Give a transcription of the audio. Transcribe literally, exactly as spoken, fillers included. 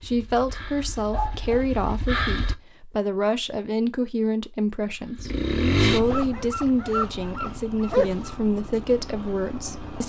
She felt herself carried off her feet by the rush of incoherent impressions, slowly disengaging its significance from the thicket of words.